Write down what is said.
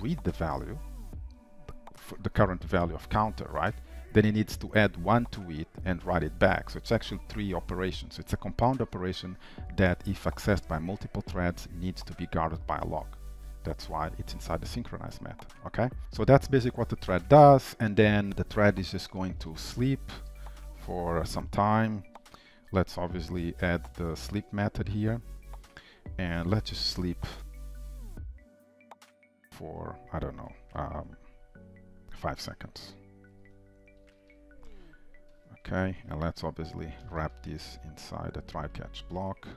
read the value, the current value of counter, right? Then it needs to add 1 to it and write it back. So it's actually 3 operations. It's a compound operation that, if accessed by multiple threads, needs to be guarded by a lock. That's why it's inside the synchronize method, okay? So that's basically what the thread does, and then the thread is just going to sleep for some time. Let's obviously add the sleep method here, and let's just sleep for, I don't know, 5 seconds. Okay, and let's obviously wrap this inside a try catch block.